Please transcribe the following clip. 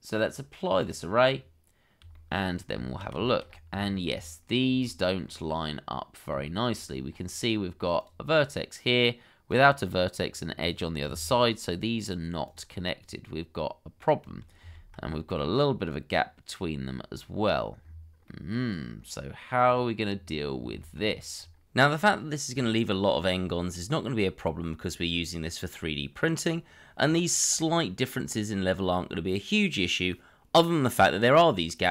So let's apply this array, and then we'll have a look. And yes, these don't line up very nicely. We can see we've got a vertex here without a vertex and an edge on the other side, so these are not connected. We've got a problem, and we've got a little bit of a gap between them as well. So how are we going to deal with this? Now, the fact that this is going to leave a lot of n-gons is not going to be a problem because we're using this for 3D printing, and these slight differences in level aren't going to be a huge issue, other than the fact that there are these gaps